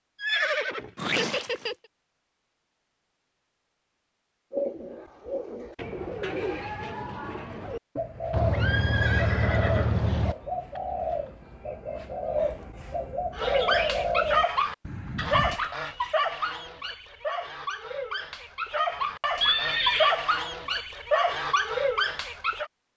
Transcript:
(no speech)